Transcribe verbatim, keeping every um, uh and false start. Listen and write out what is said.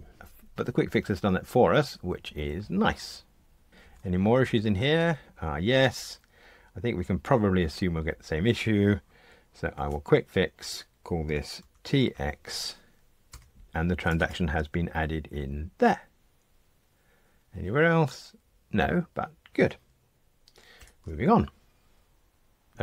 but the quick fix has done that for us, which is nice. Any more issues in here? Ah, yes. I think we can probably assume we'll get the same issue. So I will quick fix, call this T X, and the transaction has been added in there. Anywhere else? No, but good. Moving on.